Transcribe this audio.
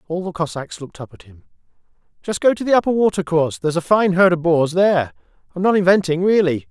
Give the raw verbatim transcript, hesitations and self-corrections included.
All the Cossacks looked up at him. "Just go to the upper watercourse. There's a fine herd of boars there. I'm not inventing, really.